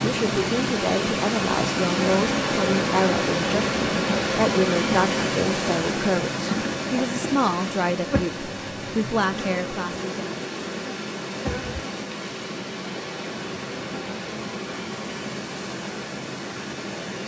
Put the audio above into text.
We should begin today to analyze your most common error in judgment that you may judge against their recurrence. He was a small, dried-up youth, with black hair plastered down.